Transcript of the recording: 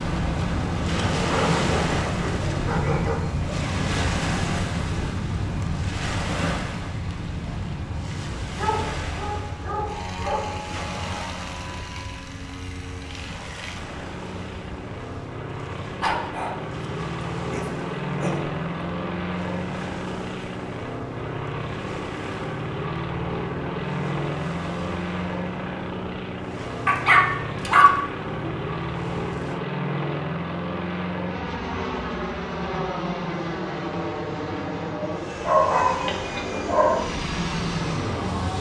(no speech)